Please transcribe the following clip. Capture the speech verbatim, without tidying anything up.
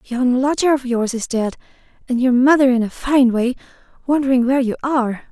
Young lodger of yours is dead, and your mother in a fine way, wondering where you are.